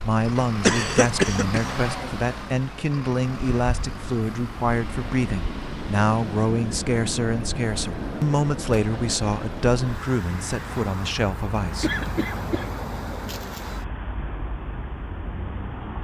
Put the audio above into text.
My lungs were gasping in their quest for that enkindling elastic fluid required for breathing, now growing scarcer and scarcer. Moments later, we saw a dozen crewmen set foot on the shelf of ice.